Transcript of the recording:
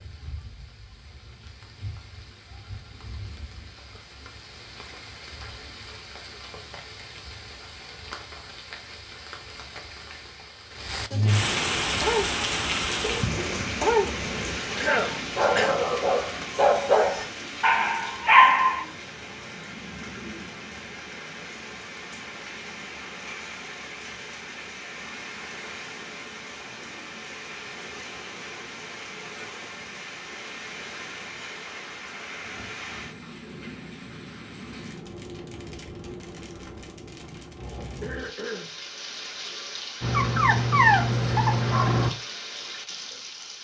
(no speech)